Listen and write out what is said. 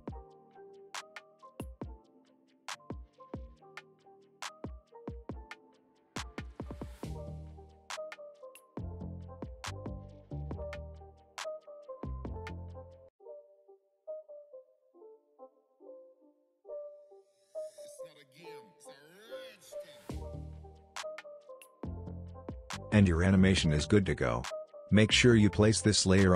And your animation is good to go. Make sure you place this layer